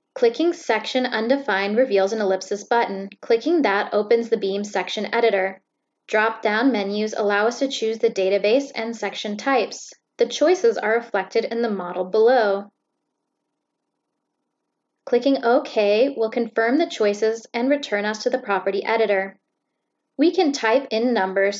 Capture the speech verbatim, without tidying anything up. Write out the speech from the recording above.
Clicking Section Undefined reveals an ellipsis button. Clicking that opens the Beam section editor. Drop-down menus allow us to choose the database and section types. The choices are reflected in the model below. Clicking OK will confirm the choices and return us to the property editor. We can type in numbers